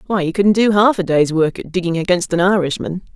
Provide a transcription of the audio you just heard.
Why, you couldn't do half a day's work at digging against an Irishman.